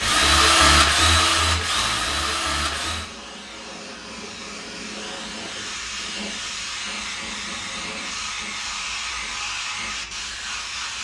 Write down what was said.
(no speech)